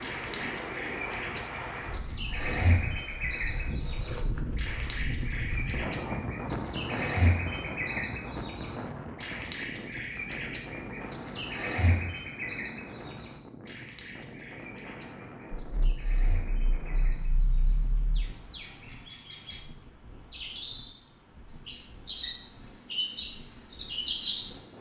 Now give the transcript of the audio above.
(no speech)